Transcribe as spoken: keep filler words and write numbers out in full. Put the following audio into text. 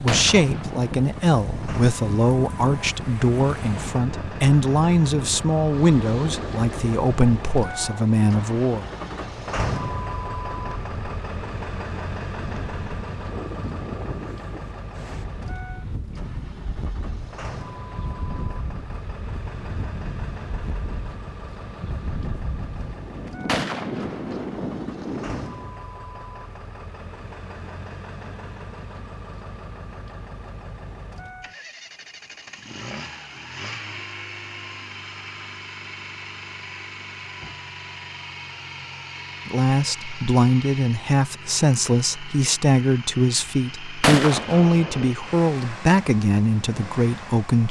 was shaped like an L, with a low arched door in front and lines of small windows like the open ports of a man of war. At last, blinded and half senseless, he staggered to his feet. It was only to be hurled back again into the great oaken